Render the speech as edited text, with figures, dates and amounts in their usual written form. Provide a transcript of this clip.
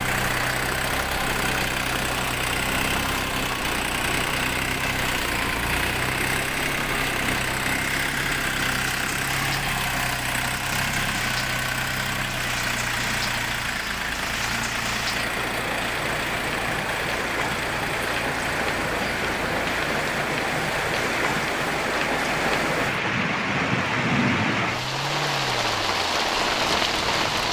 (no speech)